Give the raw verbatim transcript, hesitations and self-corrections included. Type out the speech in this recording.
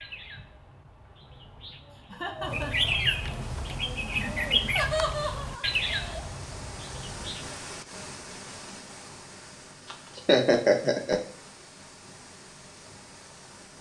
(no speech)